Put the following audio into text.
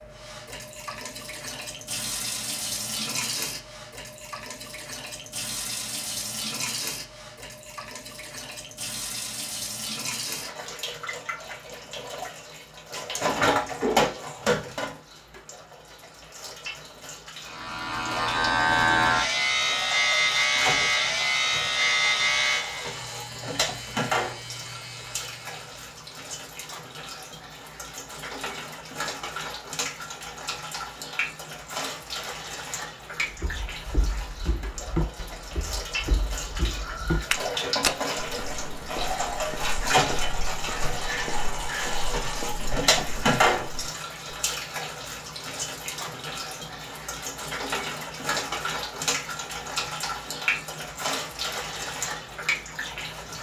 (no speech)